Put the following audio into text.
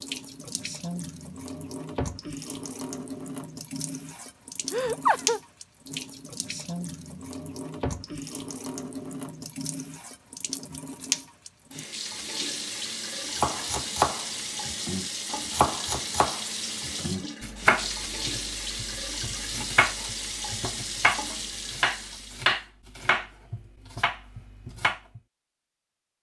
(no speech)